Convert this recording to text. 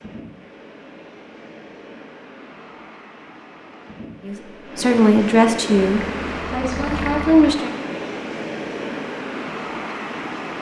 Certainly addressed to you. That's one traveling restriction.